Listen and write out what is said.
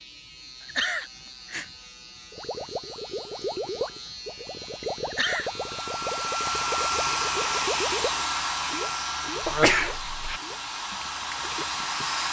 (no speech)